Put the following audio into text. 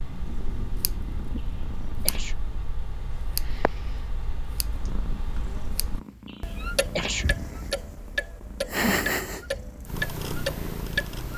(no speech)